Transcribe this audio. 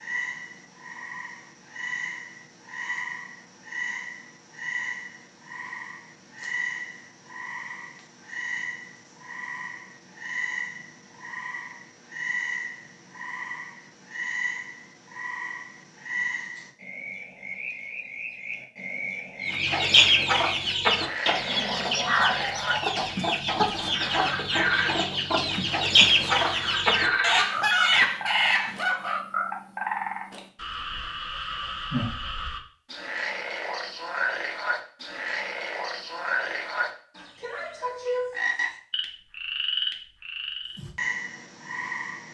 (no speech)